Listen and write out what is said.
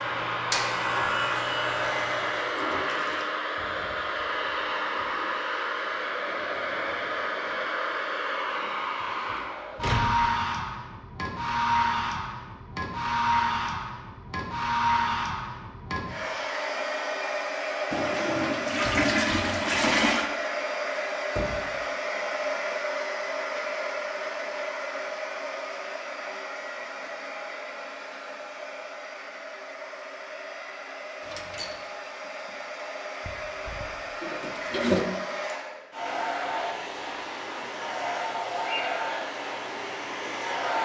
(no speech)